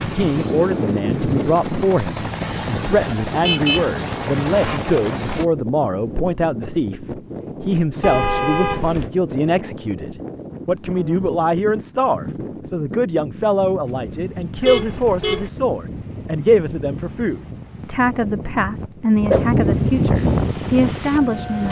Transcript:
The king ordered the man to be brought before him. He threatened with angry words, that unless he could, before the morrow, point out the thief, he himself should be looked upon as guilty and executed. "What can we do but lie here and starve?" So the good young fellow alighted and killed his horse with his sword, and gave it to them for food. Attack of the past and the attack of the future. The establishment